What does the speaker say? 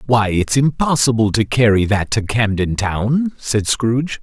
"Why, it's impossible to carry that to Camden Town," said Scrooge.